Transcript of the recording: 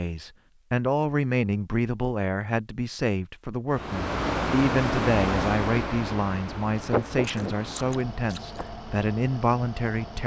days, and all remaining breathable air had to be saved for the workmen. Even today, as I write these lines, my sensations are so intense that an involuntary